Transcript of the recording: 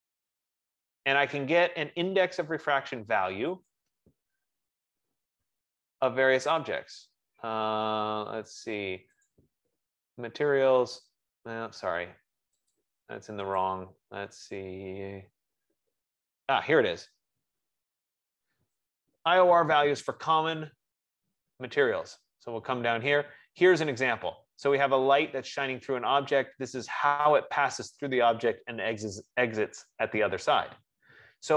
And I can get an index of refraction value of various objects. Let's see, materials, sorry, that's in the wrong, let's see. Here it is. IOR values for common materials. So we'll come down here. Here's an example. So we have a light that's shining through an object. This is how it passes through the object and exits at the other side.